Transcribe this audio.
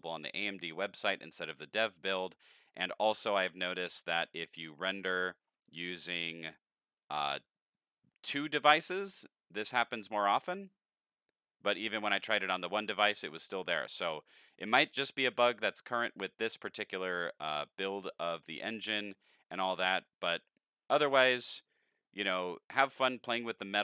on the AMD website instead of the dev build. And also I've noticed that if you render using 2 devices, this happens more often. But even when I tried it on the 1 device, it was still there. So it might just be a bug that's current with this particular build of the engine and all that. But otherwise, you know, have fun playing with the metal.